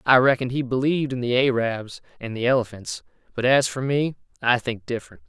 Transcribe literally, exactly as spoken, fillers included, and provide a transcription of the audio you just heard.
I reckoned he believed in the Arabs and the elephants, but as for me, I think different.